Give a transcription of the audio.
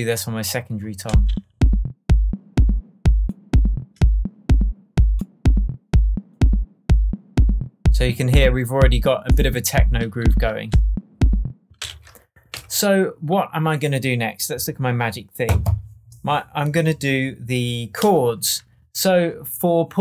Do this on my secondary tom. So you can hear we've already got a bit of a techno groove going. So what am I going to do next? Let's look at my magic theme. I'm going to do the chords. So for